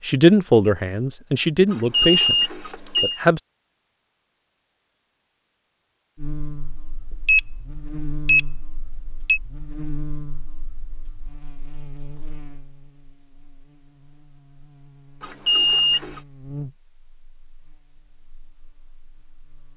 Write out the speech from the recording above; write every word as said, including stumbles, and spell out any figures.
She didn't fold her hands, and she didn't look patient. But Hab